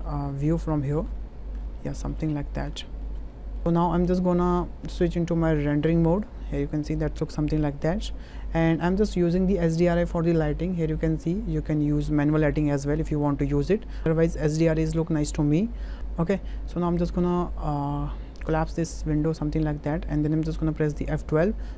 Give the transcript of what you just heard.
view from here. Yeah, something like that. So now I'm just gonna switch into my rendering mode. Here you can see that looks something like that, and I'm just using the SDRI for the lighting. Here you can see you can use manual lighting as well if you want to use it. Otherwise SDRIs look nice to me. Okay, so now I'm just gonna collapse this window something like that, and then I'm just gonna press the F12.